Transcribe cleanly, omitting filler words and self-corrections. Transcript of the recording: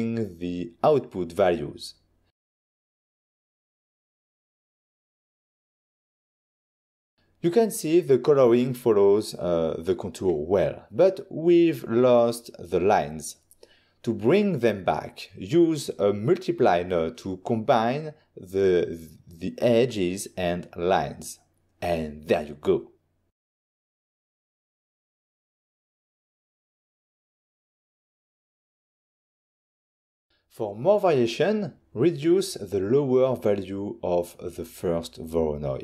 the output values. You can see the coloring follows the contour well, but we've lost the lines. To bring them back, use a multipliner to combine the edges and lines. And there you go. For more variation, reduce the lower value of the first Voronoi.